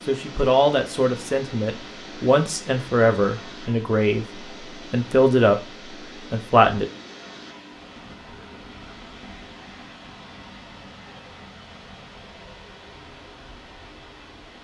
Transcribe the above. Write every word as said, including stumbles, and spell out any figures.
So she put all that sort of sentiment once and forever in a grave, and filled it up, and flattened it.